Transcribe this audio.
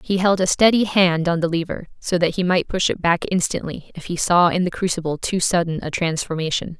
He held a steady hand on the lever so that he might push it back instantly if he saw in the crucible too sudden a transformation.